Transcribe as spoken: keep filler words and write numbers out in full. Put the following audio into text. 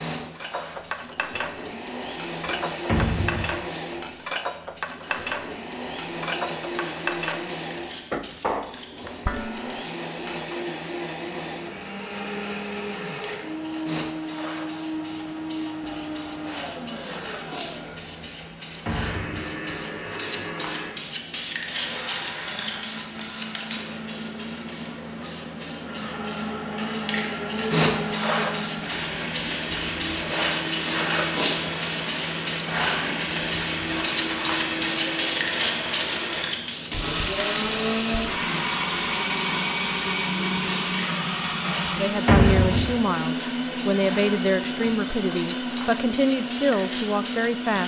They had run nearly two miles, when they abated their extreme rapidity, but continued still to walk very fast